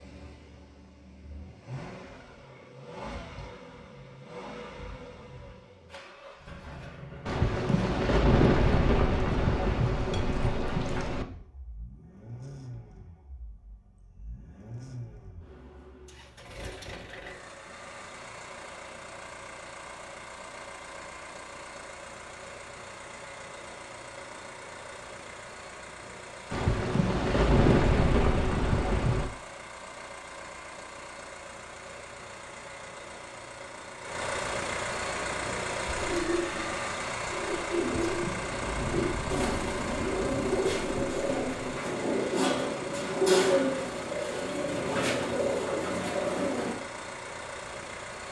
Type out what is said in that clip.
(no speech)